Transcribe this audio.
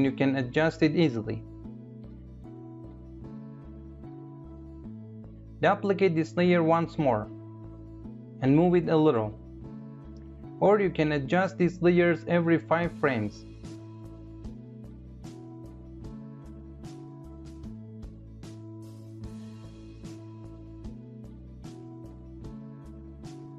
You can adjust it easily. Duplicate this layer once more and move it a little. Or you can adjust these layers every 5 frames.